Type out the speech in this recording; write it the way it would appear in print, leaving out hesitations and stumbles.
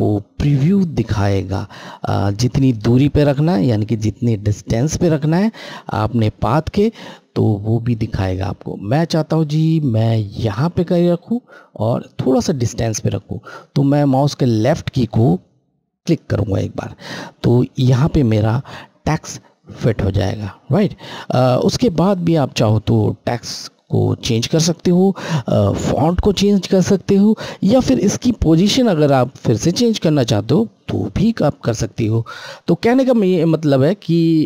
वो प्रीव्यू दिखाएगा। जितनी दूरी पे रखना है, यानी कि जितने डिस्टेंस पे रखना है आपने पाथ के, तो वो भी दिखाएगा आपको। मैं चाहता हूँ जी मैं यहाँ पे कर रखूँ और थोड़ा सा डिस्टेंस पे रखूँ, तो मैं माउस के लेफ़्ट की को क्लिक करूँगा एक बार, तो यहाँ पे मेरा टेक्स्ट फिट हो जाएगा, राइट। उसके बाद भी आप चाहो तो टेक्स्ट को चेंज कर सकते हो, फॉन्ट को चेंज कर सकते हो, या फिर इसकी पोजीशन अगर आप फिर से चेंज करना चाहते हो तो भी आप कर सकते हो। तो कहने का मतलब है कि